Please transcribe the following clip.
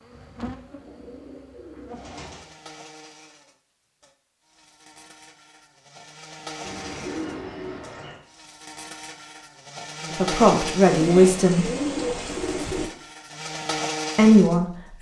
For prompt ready wisdom. Anyone